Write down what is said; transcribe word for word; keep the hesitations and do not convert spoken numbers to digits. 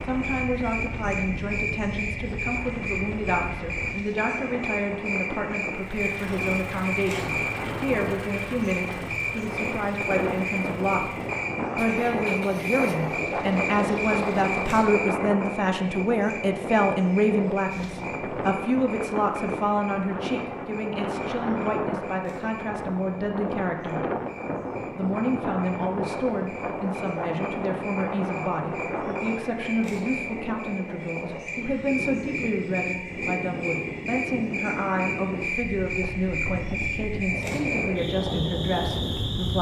Some time was occupied in joint attentions to the comfort of the wounded officer, and the doctor retired to an apartment prepared for his own accommodation. Here, within a few minutes, he was surprised by the entrance of Locke. Her hair was luxuriant, and as it was without the powder it was then the fashion to wear, it fell in raven blackness. A few of its locks had fallen on her cheek, giving its chilling whiteness by the contrast a more deadly character. The morning found them all restored, in some measure, to their former ease of body, with the exception of the youthful captain of dragoons, who had been so deeply regretted by Dunwoodie. Glancing her eye over the figure of this new acquaintance, Katy instinctively adjusted her dress, replied,